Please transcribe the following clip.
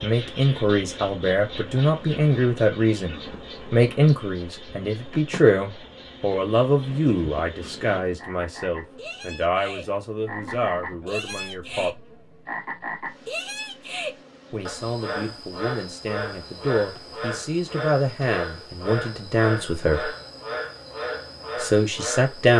Make inquiries, Albert, but do not be angry without reason. Make inquiries, and if it be true, for love of you I disguised myself, and I was also the hussar who rode among your pot. When he saw the beautiful woman standing at the door, he seized her by the hand and wanted to dance with her. So she sat down